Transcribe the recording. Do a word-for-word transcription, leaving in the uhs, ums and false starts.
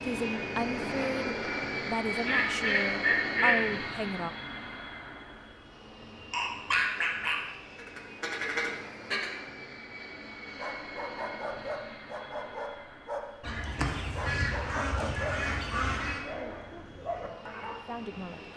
Susan, I'm afraid that is, I'm not sure. I'll hang it up. Sound ignorant.